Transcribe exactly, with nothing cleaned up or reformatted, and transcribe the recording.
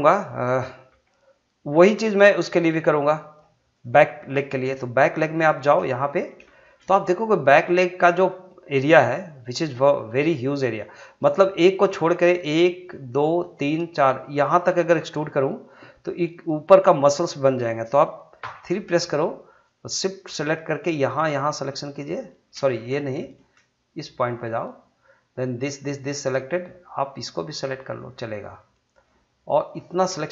वही चीज मैं उसके लिए भी करूंगा बैक लेग के लिए। तो बैक लेग में आप जाओ यहाँ पे, तो आप देखोगे बैक लेग का जो एरिया है which is very huge area, मतलब एक को छोड़ कर एक दो तीन चार यहाँ तक अगर एक्सट्रूड करूँ तो एक ऊपर का मसल्स बन जाएंगे। तो आप थ्री प्रेस करो, शिफ्ट सेलेक्ट करके यहाँ यहाँ सिलेक्शन कीजिए, सॉरी ये नहीं, इस पॉइंट पे जाओ, then this this this selected, आप इसको भी सेलेक्ट कर लो चलेगा, और इतना सेलेक्ट